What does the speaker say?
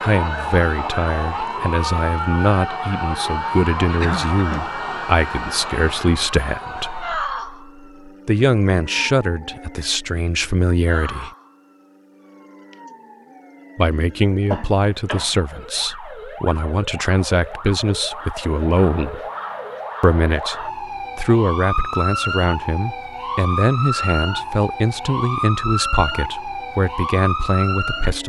I am very tired, and as I have not eaten so good a dinner as you, I can scarcely stand." The young man shuddered at this strange familiarity. "By making me apply to the servants when I want to transact business with you alone." For a minute, threw a rapid glance around him, and then his hand fell instantly into his pocket, where it began playing with a pistol.